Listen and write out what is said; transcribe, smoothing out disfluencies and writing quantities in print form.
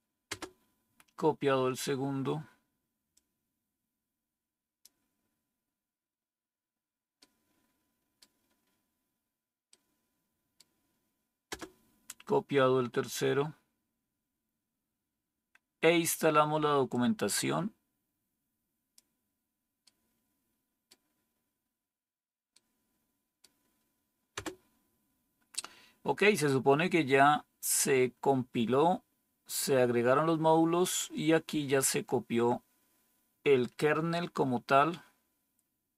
Copiado el segundo. Copiado el tercero. E instalamos la documentación. Ok, se supone que ya se compiló, se agregaron los módulos y aquí ya se copió el kernel como tal.